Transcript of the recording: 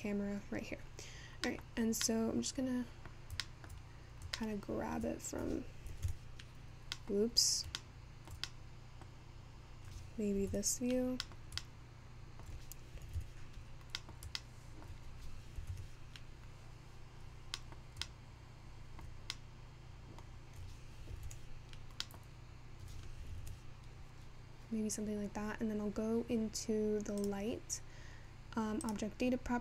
camera right here. Alright, and so I'm just gonna kind of grab it from, whoops, maybe this view. Maybe something like that, and then I'll go into the light, object data